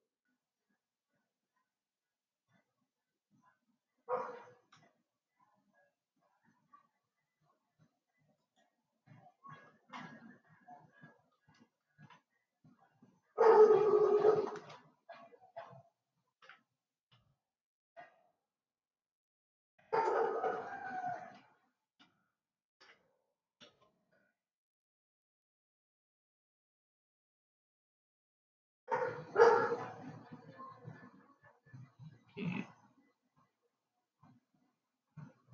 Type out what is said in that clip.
(no speech)